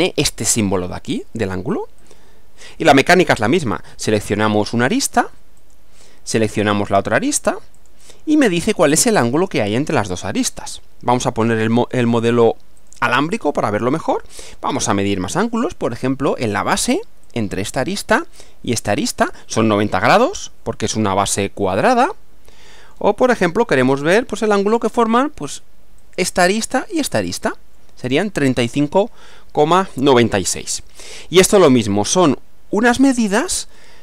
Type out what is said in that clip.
este símbolo de aquí, del ángulo. Y la mecánica es la misma. Seleccionamos una arista, seleccionamos la otra arista y me dice cuál es el ángulo que hay entre las dos aristas. Vamos a poner el modelo alámbrico para verlo mejor. Vamos a medir más ángulos, por ejemplo, en la base, entre esta arista y esta arista, son 90 grados, porque es una base cuadrada. O, por ejemplo, queremos ver pues, el ángulo que forman pues, esta arista y esta arista. Serían 35,96. Y esto lo mismo, son unas medidas